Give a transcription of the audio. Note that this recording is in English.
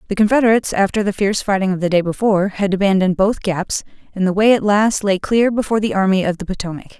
The Confederates, after the fierce fighting of the day before, had abandoned both gaps, and the way at last lay clear before the Army of the Potomac.